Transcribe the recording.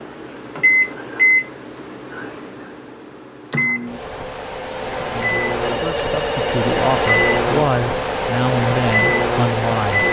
Whatever substituted offer was, now and then, unwise.